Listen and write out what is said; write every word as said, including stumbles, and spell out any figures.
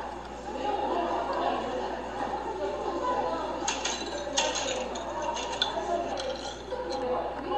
(no speech)